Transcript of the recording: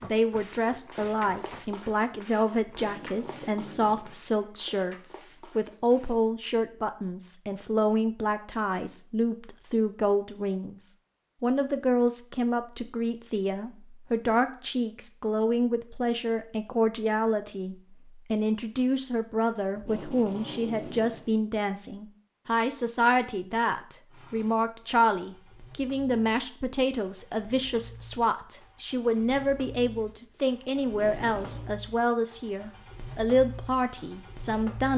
They were dressed alike in black velvet jackets and soft silk shirts, with opal shirt buttons and flowing black ties looped through gold rings. One of the girls came up to greet Thea, her dark cheeks glowing with pleasure and cordiality, and introduced her brother with whom she had just been dancing. "High society, that," remarked Charley, giving the mashed potatoes a vicious swat. She would never be able to think anywhere else as well as here. "A little party, some